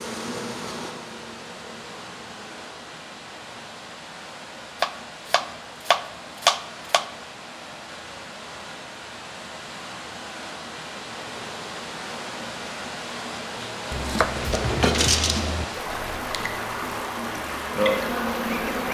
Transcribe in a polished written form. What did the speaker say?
(no speech)